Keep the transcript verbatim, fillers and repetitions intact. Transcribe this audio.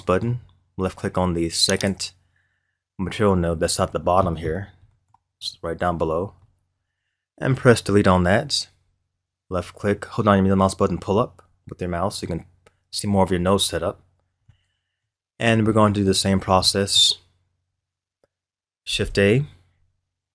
button, left click on the second material node that's at the bottom here, it's right down below, and press delete on that. Left click, hold down your middle mouse button, pull up with your mouse so you can see more of your node setup. And we're going to do the same process. Shift A,